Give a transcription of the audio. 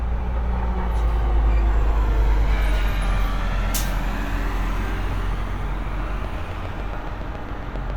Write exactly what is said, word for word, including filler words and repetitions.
(no speech)